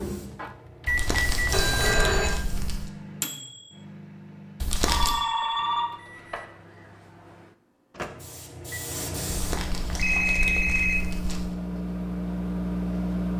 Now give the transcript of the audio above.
(no speech)